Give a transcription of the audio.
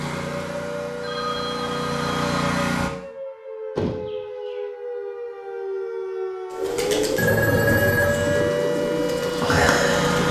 (no speech)